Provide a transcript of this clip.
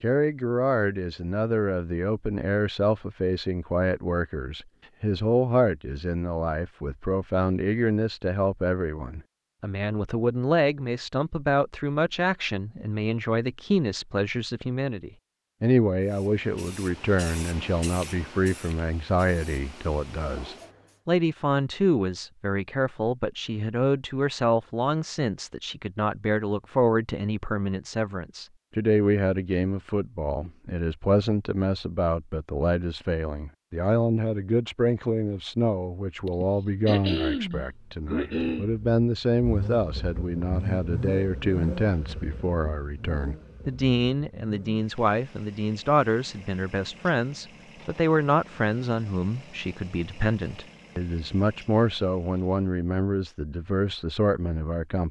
Terry Garrard is another of the open-air, self-effacing, quiet workers. His whole heart is in the life, with profound eagerness to help everyone. A man with a wooden leg may stump about through much action and may enjoy the keenest pleasures of humanity. Anyway, I wish it would return and shall not be free from anxiety till it does. Lady Fawn, too, was very careful, but she had owed to herself long since that she could not bear to look forward to any permanent severance. Today we had a game of football. It is pleasant to mess about, but the light is failing. The island had a good sprinkling of snow, which will all be gone, I expect, tonight. It would have been the same with us had we not had a day or two in tents before our return. The Dean and the Dean's wife and the Dean's daughters had been her best friends, but they were not friends on whom she could be dependent. It is much more so when one remembers the diverse assortment of our company.